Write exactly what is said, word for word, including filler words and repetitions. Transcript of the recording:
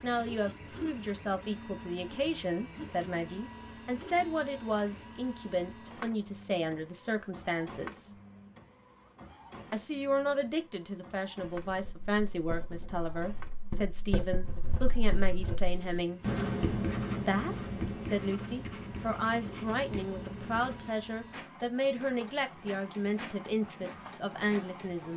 "Now you have proved yourself equal to the occasion," said Maggie, and said what it was incumbent on you to say under the circumstances. "I see you are not addicted to the fashionable vice of fancy work, Miss Tulliver," said Stephen, looking at Maggie's plain hemming. "That?" said Lucy, her eyes brightening with a proud pleasure that made her neglect the argumentative interests of Anglicanism.